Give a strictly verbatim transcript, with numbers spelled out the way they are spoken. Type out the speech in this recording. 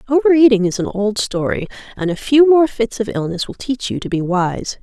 Overeating is an old story, and a few more fits of illness will teach you to be wise.